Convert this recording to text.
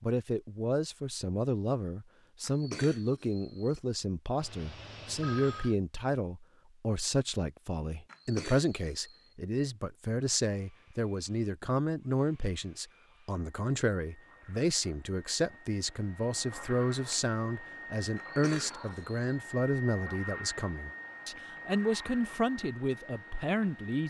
But if it was for some other lover, some good-looking, worthless impostor, some European title, or such-like folly. In the present case, it is but fair to say there was neither comment nor impatience. On the contrary, they seemed to accept these convulsive throes of sound as an earnest of the grand flood of melody that was coming, and was confronted with apparently